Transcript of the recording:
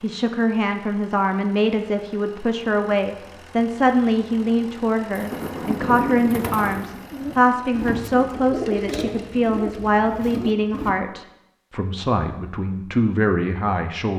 He shook her hand from his arm and made as if he would push her away. Then suddenly he leaned toward her and caught her in his arms, clasping her so closely that she could feel his wildly beating heart. From sight between two very high shoulders,